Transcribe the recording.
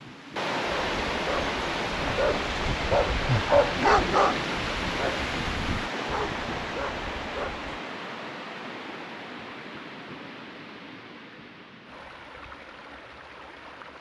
(no speech)